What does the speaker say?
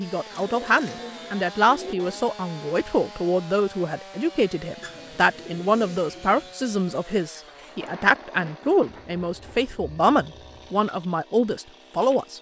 he got out of hand, and at last he was so ungrateful toward those who had educated him, that in one of those paroxysms of his, he attacked and killed a most faithful Brahman, one of my oldest followers.